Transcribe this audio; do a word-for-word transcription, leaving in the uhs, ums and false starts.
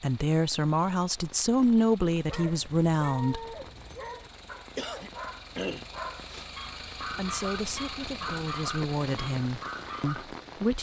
and there Sir Marhaus did so nobly that he was renowned. And so the circlet of gold was rewarded him, which